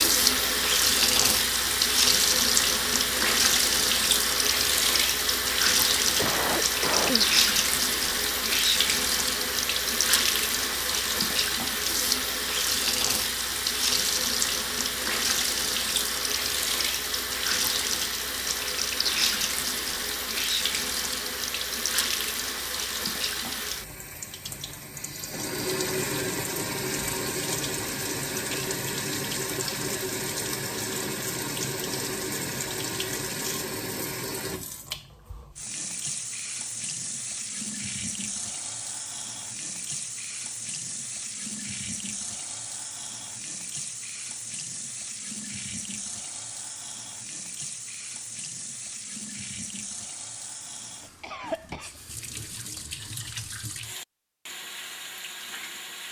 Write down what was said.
(no speech)